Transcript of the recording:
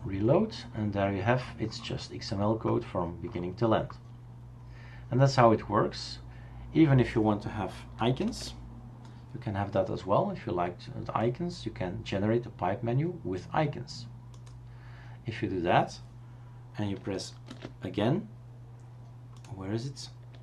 Reload, and there you have, it's just XML code from beginning to end. And that's how it works. Even if you want to have icons, you can have that as well. If you like the icons, you can generate a pipe menu with icons. If you do that and you press again, where is it?